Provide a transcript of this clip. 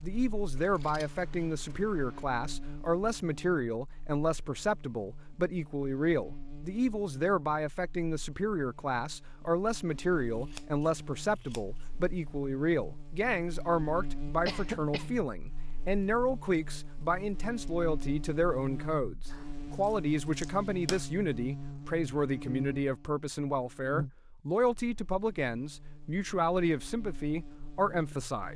The evils thereby affecting the superior class are less material and less perceptible, but equally real. The evils thereby affecting the superior class are less material and less perceptible, but equally real. Gangs are marked by fraternal feeling, and narrow cliques by intense loyalty to their own codes. Qualities which accompany this unity: praiseworthy community of purpose and welfare, loyalty to public ends, mutuality of sympathy, are emphasized.